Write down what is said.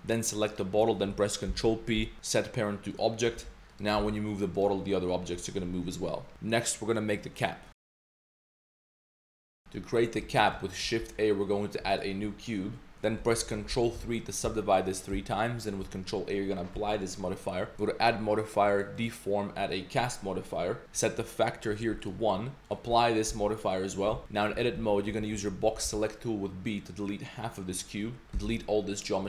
then select the bottle, then press Ctrl P, set parent to object. Now when you move the bottle, the other objects are going to move as well. Next, we're going to make the cap. To create the cap with Shift A, we're going to add a new cube. Then press Ctrl 3 to subdivide this 3 times. Then with Ctrl A, you're going to apply this modifier. Go to Add Modifier, Deform, add a Cast modifier. Set the factor here to 1. Apply this modifier as well. Now in Edit mode, you're going to use your Box Select tool with B to delete half of this cube. Delete all this geometry.